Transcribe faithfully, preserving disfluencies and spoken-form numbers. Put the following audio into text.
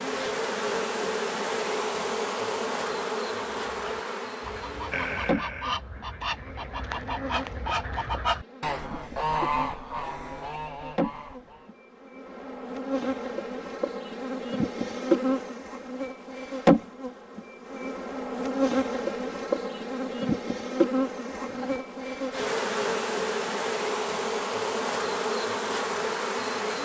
(no speech)